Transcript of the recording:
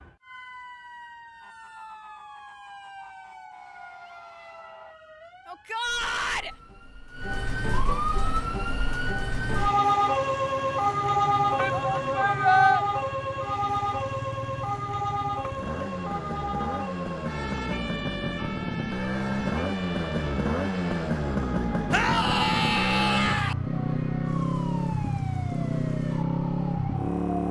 Oh, God!